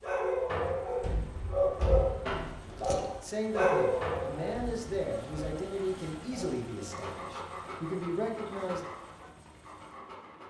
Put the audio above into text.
Saying that the man is there whose identity can easily be established, who can be recognized